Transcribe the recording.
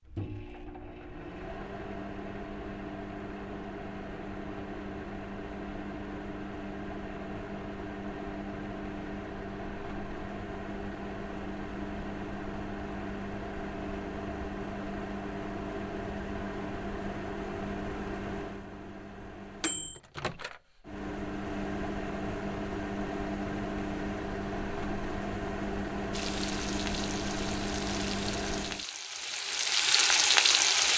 (no speech)